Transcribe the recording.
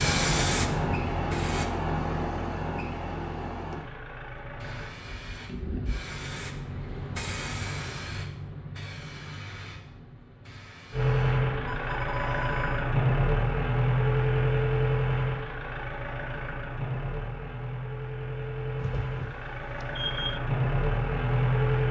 (no speech)